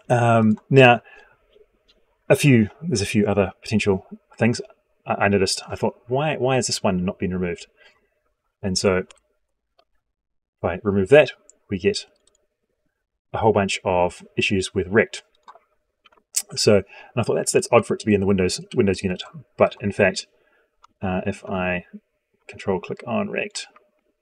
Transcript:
Now, there's a few other potential things I noticed. I thought, why has this one not been removed? And so if I remove that, we get a whole bunch of issues with rect. So, and I thought that's odd for it to be in the Windows unit, but in fact, if I control click on rect,